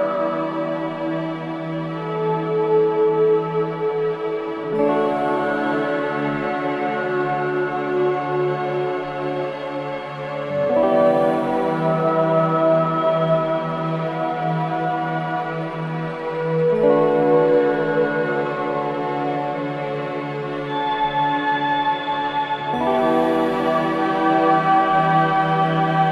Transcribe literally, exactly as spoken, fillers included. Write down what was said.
(no speech)